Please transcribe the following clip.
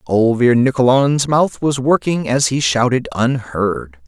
Olvir Nikolon's mouth was working as he shouted unheard.